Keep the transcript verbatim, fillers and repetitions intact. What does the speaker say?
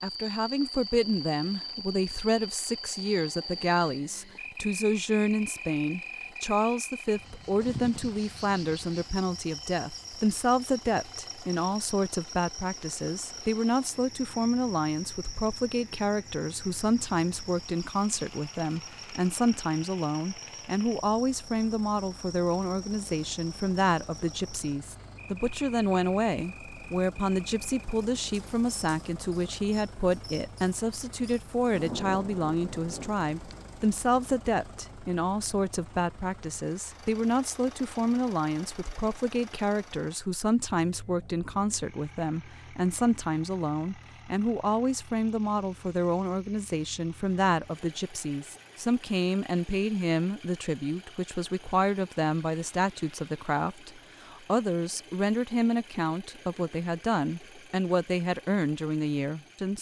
After having forbidden them, with a threat of six years at the galleys, to sojourn in Spain, Charles the Fifth ordered them to leave Flanders under penalty of death. Themselves adept in all sorts of bad practices, they were not slow to form an alliance with profligate characters who sometimes worked in concert with them, and sometimes alone, and who always framed the model for their own organization from that of the gypsies. The butcher then went away, whereupon the gypsy pulled a sheep from a sack into which he had put it, and substituted for it a child belonging to his tribe. Themselves adept in all sorts of bad practices, they were not slow to form an alliance with profligate characters who sometimes worked in concert with them, and sometimes alone, and who always framed the model for their own organization from that of the gypsies. Some came and paid him the tribute which was required of them by the statutes of the craft. Others rendered him an account of what they had done, and what they had earned during the year.